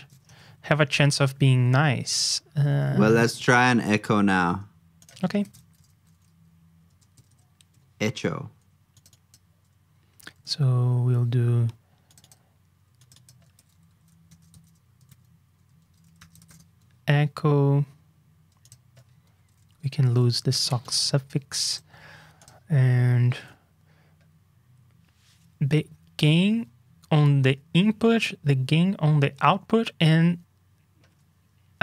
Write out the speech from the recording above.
have a chance of being nice. Well, let's try an echo now. Okay. Echo. So we'll do echo. We can lose the sock suffix and the gain on the input, the gain on the output, and